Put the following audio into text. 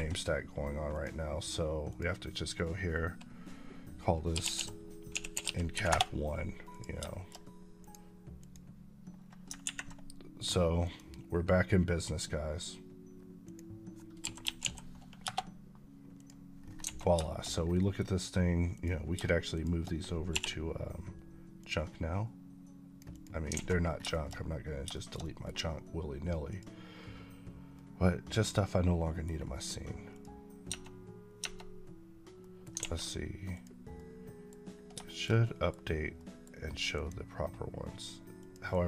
name stack going on right now, so we have to just go here, call this incap1, you know. So we're back in business, guys. Voila. So we look at this thing, you know, we could actually move these over to junk now. I mean, they're not junk. I'm not going to just delete my junk willy-nilly. But just stuff I no longer need in my scene. Let's see. It should update and show the proper ones. However,